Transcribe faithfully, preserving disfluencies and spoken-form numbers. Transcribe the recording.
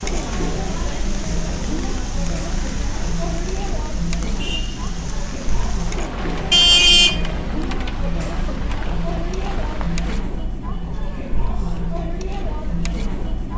(no speech)